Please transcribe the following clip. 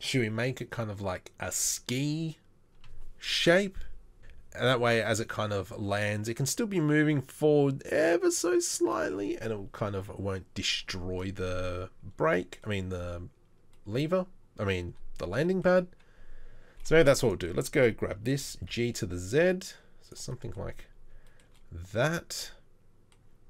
Should we make it kind of like a ski shape? And that way, as it kind of lands, it can still be moving forward ever so slightly, and it kind of won't destroy the brake. I mean, the lever. I mean, the landing pad. So maybe that's what we'll do. Let's go grab this G to the Z. So something like that.